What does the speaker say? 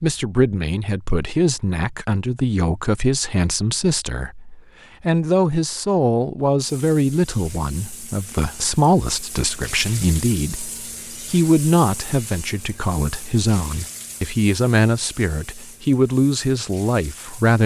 Mr. Bridmain had put his neck under the yoke of his handsome sister, and though his soul was a very little one, of the smallest description indeed, he would not have ventured to call it his own. If he is a man of spirit, he would lose his life rather